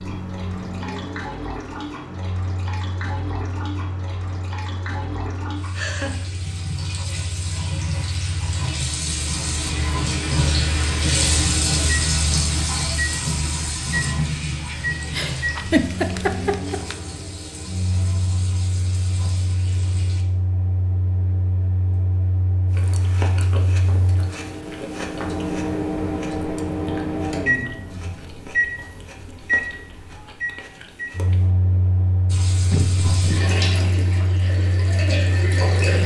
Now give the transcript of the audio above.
(no speech)